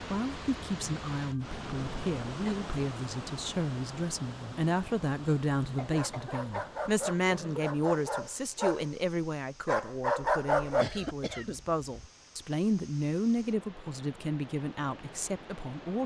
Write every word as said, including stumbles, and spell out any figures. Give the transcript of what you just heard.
While he keeps an eye on the people up here, we'll pay a visit to Shirley's dressing room, and after that go down to the basement again. Mister Manton gave me orders to assist you in every way I could, or to put any of my people at your disposal. Explain that no negative or positive can be given out except upon order.